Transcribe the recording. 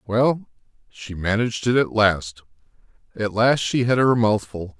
Well, she managed it at last. At last she had her mouthful,